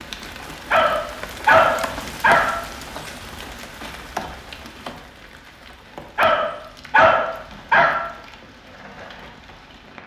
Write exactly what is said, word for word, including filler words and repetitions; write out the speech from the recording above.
(no speech)